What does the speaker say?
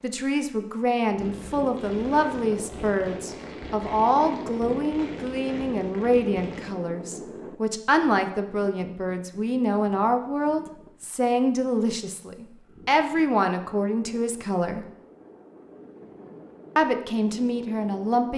The trees were grand and full of the loveliest birds, of all glowing, gleaming, and radiant colors, which, unlike the brilliant birds we know in our world, sang deliciously, every one according to his color. Rabbit came to meet her in a lumpy